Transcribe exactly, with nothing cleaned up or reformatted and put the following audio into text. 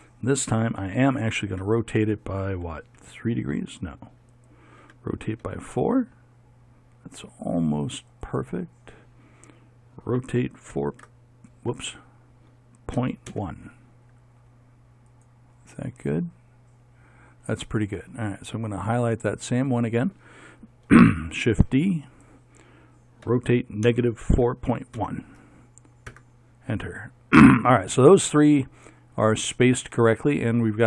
This time I am actually going to rotate it by what? Three degrees? No. Rotate by four. That's almost perfect. Rotate four, whoops, point one. Is that good? That's pretty good. All right, so I'm going to highlight that same one again. Shift D, rotate negative four point one. Enter. All right, so those three are spaced correctly, and we've got